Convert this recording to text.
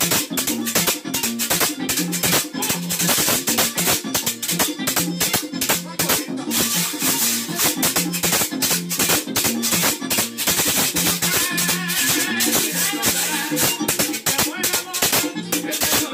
(no speech)